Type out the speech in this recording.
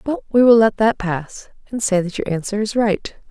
Well, we will let that pass and say that your answer is right.